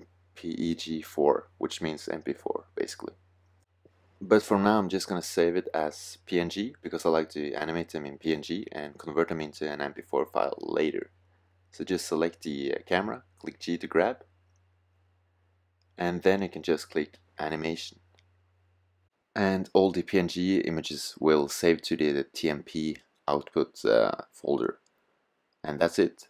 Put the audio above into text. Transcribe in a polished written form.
PEG4, which means MP4 basically. But for now I'm just gonna save it as PNG because I like to animate them in PNG and convert them into an MP4 file later. So just select the camera, click G to grab, and then you can just click animation. And all the PNG images will save to the TMP output folder. And that's it.